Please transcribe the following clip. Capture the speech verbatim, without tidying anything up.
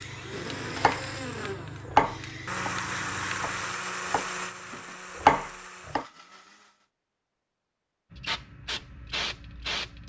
(no speech)